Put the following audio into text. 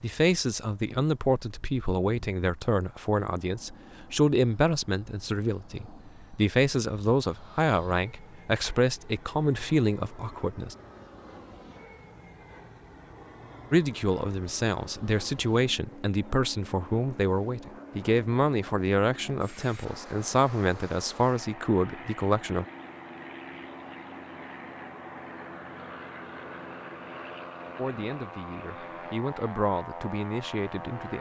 The faces of the unimportant people awaiting their turn for an audience showed embarrassment and servility. The faces of those of higher rank expressed a common feeling of awkwardness. Ridicule of themselves, their situation, and the person for whom they were waiting. He gave money for the erection of temples and supplemented as far as he could the collection of Toward the end of the year, he went abroad to be initiated into the